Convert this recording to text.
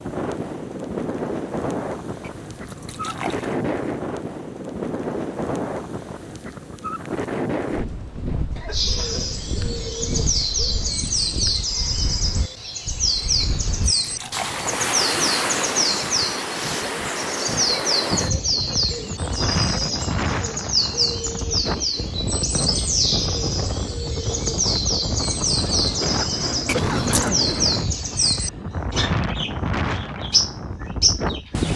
(no speech)